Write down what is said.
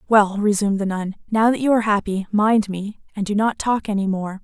"Well," resumed the nun, "now that you are happy, mind me, and do not talk any more.